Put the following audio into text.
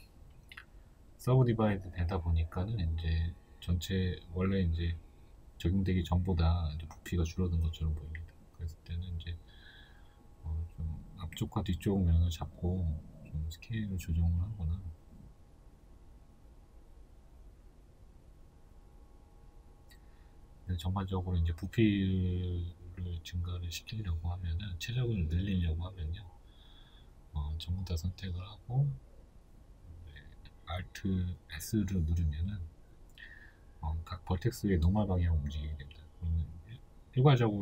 서브 디바이드 되다 보니까는 이제 전체 원래 이제 적용되기 전보다 이제 부피가 줄어든 것처럼 보입니다. 그랬을 때는 이제 좀 앞쪽과 뒤쪽 면을 잡고 좀 스케일을 조정을 하거나 전반적으로 이제 부피를 증가를 시키려고 하면은 최적을 늘리려고 하면요 전부 다 선택을 하고 Alt S를 누르면은 각 벌텍스의 노멀 방향을 움직이게 됩니다. 그러면 일괄적으로